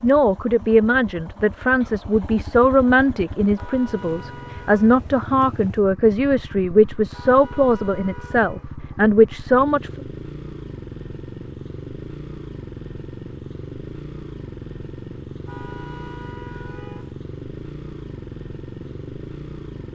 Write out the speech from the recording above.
Nor could it be imagined that Francis would be so romantic in his principles as not to hearken to a casuistry which was so plausible in itself, and which so much